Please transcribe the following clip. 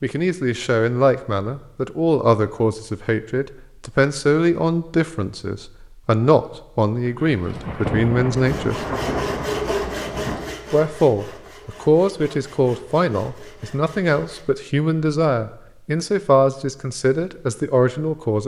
We can easily show in like manner that all other causes of hatred depend solely on differences, and not on the agreement between men's natures. Wherefore, the cause which is called final is nothing else but human desire, in so far as it is considered as the original cause